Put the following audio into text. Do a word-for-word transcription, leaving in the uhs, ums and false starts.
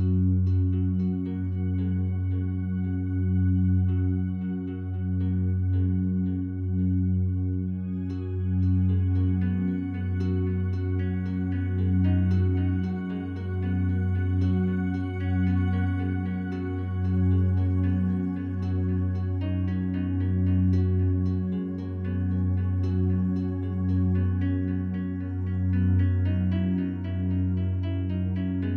(no speech)